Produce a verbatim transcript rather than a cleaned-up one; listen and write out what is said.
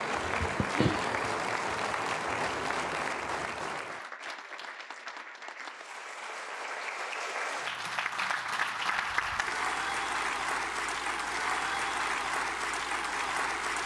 (no speech)